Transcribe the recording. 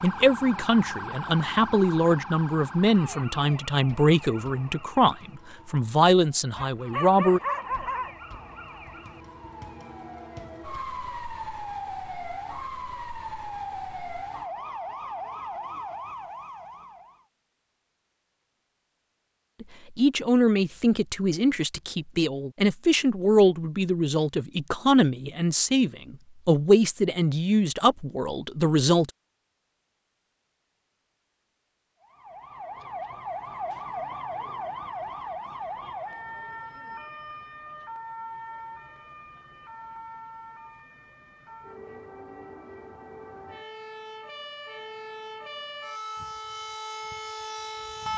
In every country, an unhappily large number of men from time to time break over into crime, from violence and highway robbery Each owner may think it to his interest to keep the old. An efficient world would be the result of economy and saving. A wasted and used up world, the result